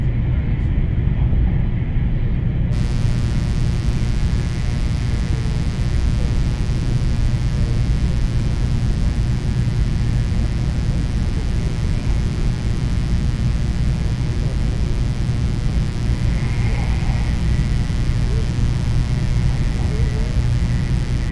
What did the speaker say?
(no speech)